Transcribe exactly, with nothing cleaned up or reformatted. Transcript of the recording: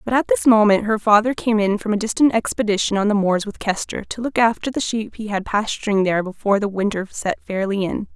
But at this moment her father came in from a distant expedition on the moors with Kester to look after the sheep he had pasturing there before the winter set fairly in.